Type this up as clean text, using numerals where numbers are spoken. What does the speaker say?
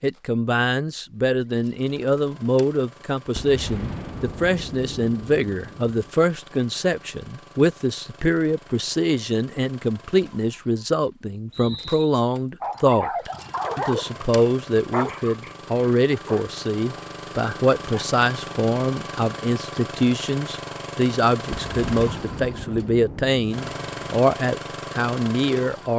It combines, better than any other mode of composition, the freshness and vigor of the first conception with the superior precision and completeness resulting from prolonged thought. To suppose that we could already foresee by what precise form of institutions these objects could most effectually be attained, or at how near or